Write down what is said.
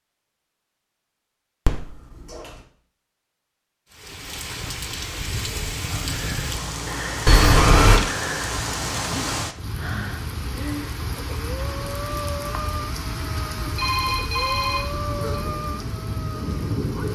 (no speech)